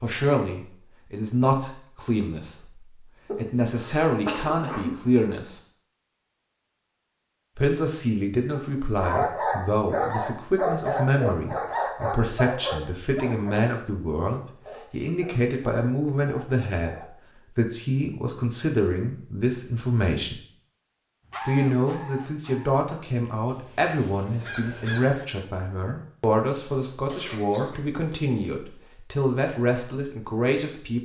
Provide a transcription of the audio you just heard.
For surely it is not cleanness. It necessarily can't be clearness. Prince Vasily did not reply, though with the quickness of memory and perception befitting a man of the world, he indicated by a movement of the head that he was considering this information. Do you know that since your daughter came out, everyone has been enraptured by her? Orders for the Scottish war to be continued, till that restless and courageous people